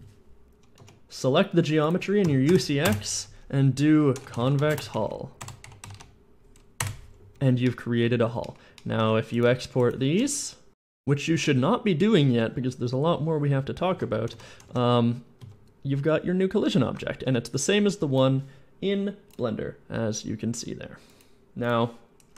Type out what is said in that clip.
Select the geometry in your UCX and do convex hull. And you've created a hull. Now if you export these, which you should not be doing yet because there's a lot more we have to talk about, you've got your new collision object, and it's the same as the one in Blender, as you can see there. Now,